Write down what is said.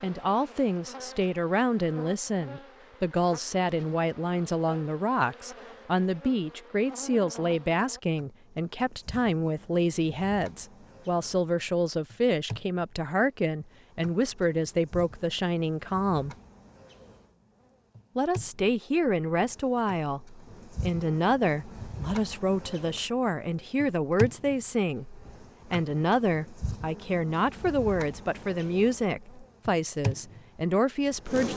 And all things stayed around and listened. The gulls sat in white lines along the rocks. On the beach great seals lay basking and kept time with lazy heads, while silver shoals of fish came up to hearken and whispered as they broke the shining calm. "Let us stay here and rest awhile." And another, "Let us row to the shore and hear the words they sing." And another, "I care not for the words, but for the music." Sacrifices, and Orpheus purged